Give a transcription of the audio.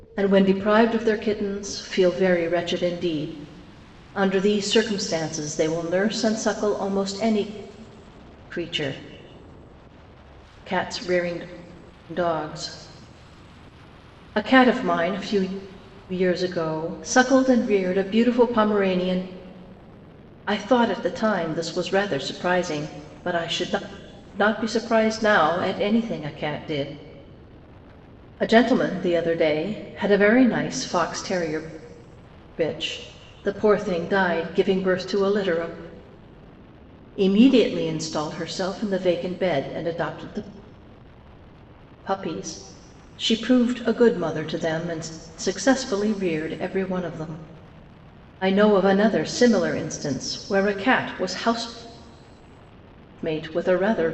and when deprived of their kittens feel very wretched indeed. Under these circumstances they will nurse and suckle almost any creature. Cats rearing dogs. A cat of mine a few years ago suckled and reared a beautiful Pomeranian. I thought at the time this was rather surprising, but I should not be surprised now at anything a cat did. A gentleman the other day had a very nice fox terrier bitch. The poor thing died, giving birth to a litter of. Immediately installed herself in the vacant bed and adopted the puppies. She proved a good mother to them and successfully reared every one of them. I know of another similar instance where a cat was housemate with a rather